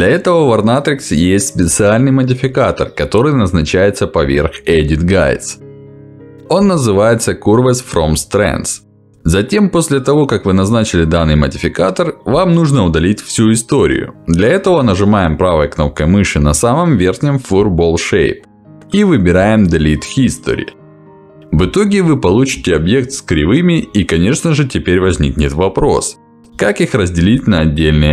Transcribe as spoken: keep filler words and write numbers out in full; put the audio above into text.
Для этого в Warnatrix есть специальный модификатор, который назначается поверх Edit Guides. Он называется Curves from Strengths. Затем, после того, как вы назначили данный модификатор, вам нужно удалить всю историю. Для этого нажимаем правой кнопкой мыши на самом верхнем Furball Shape и выбираем Delete History. В итоге вы получите объект с кривыми, и, конечно же, теперь возникнет вопрос, как их разделить на отдельные